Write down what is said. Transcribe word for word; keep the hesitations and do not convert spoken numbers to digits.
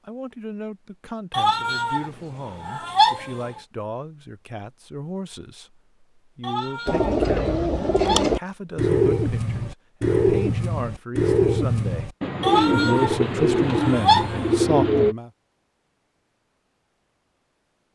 I want you to note the contents of her beautiful home, if she likes dogs or cats or horses. You will take account of half a dozen good pictures and a page yarn for Easter Sunday. The voice of Tristram's men sought their mouth.